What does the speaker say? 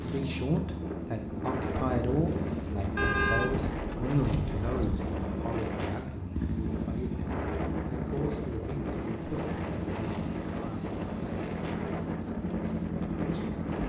3 short that occupy it all, like my soul's only to those that are horribly happy when coming by them, and cause the event to be put in a dark, quiet place. Which is